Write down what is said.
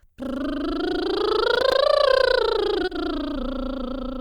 (no speech)